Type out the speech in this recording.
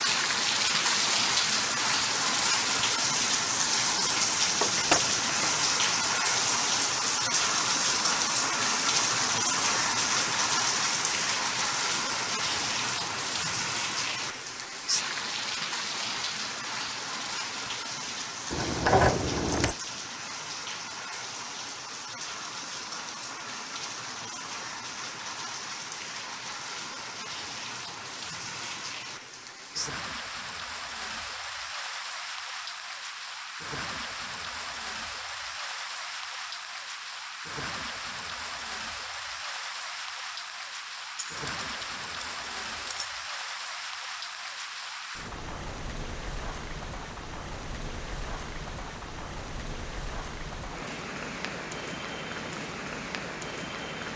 (no speech)